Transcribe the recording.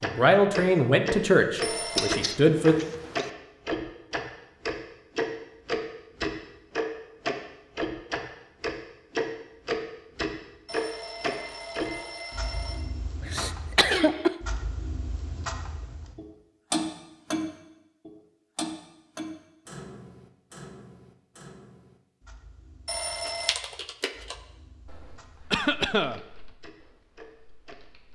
The bridal train went to church, where she stood for...